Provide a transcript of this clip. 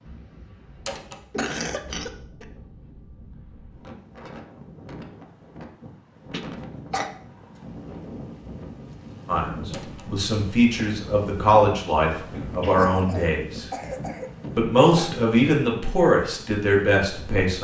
Times with some features of the college life of our own days. But most of even the poorest did their best to pay some